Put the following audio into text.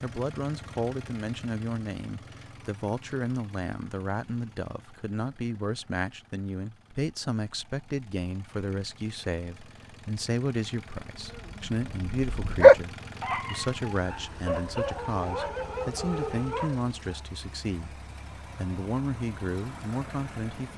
Their blood runs cold at the mention of your name. The vulture and the lamb, the rat and the dove, could not be worse matched than you. Bait some expected gain for the risk you save, and say what is your price. Passionate and beautiful creature, to such a wretch, and in such a cause, that seemed a thing too monstrous to succeed. And the warmer he grew, the more confident he